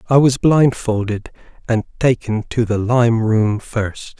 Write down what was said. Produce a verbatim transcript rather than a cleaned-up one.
I was blindfolded and taken to the lime room first.